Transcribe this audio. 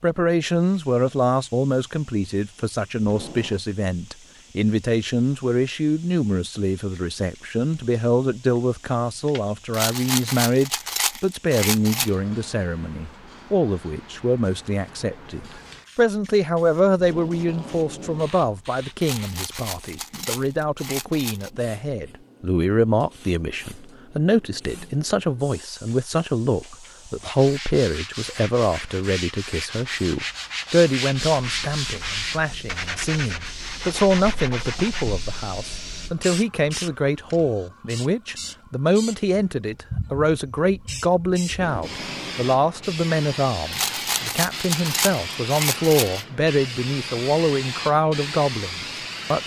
Preparations were at last almost completed for such an auspicious event. Invitations were issued numerously for the reception to be held at Dilworth Castle after Irene's marriage, but sparingly during the ceremony, all of which were mostly accepted. Presently, however, they were reinforced from above by the king and his party, the redoubtable queen at their head. Louis remarked the omission, and noticed it in such a voice and with such a look that the whole peerage was ever after ready to kiss her shoe. Gurdy went on stamping and flashing and singing, but saw nothing of the people of the house until he came to the great hall, in which, the moment he entered it, arose a great goblin shout, the last of the men-at-arms. The captain himself was on the floor, buried beneath a wallowing crowd of goblins. But